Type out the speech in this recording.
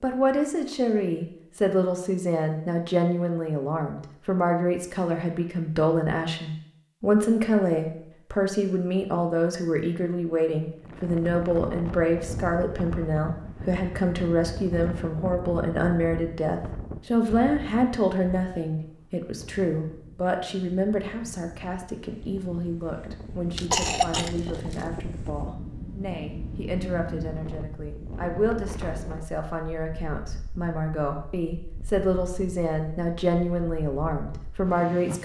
"But what is it, chérie?" said little Suzanne, now genuinely alarmed, for Marguerite's color had become dull and ashen. Once in Calais, Percy would meet all those who were eagerly waiting for the noble and brave Scarlet Pimpernel, who had come to rescue them from horrible and unmerited death. Chauvelin had told her nothing, it was true, but she remembered how sarcastic and evil he looked when she took final leave of him after the ball. "Nay," he interrupted energetically, "I will distress myself on your account, my Margot." "Fie," said little Suzanne, now genuinely alarmed, for Marguerite's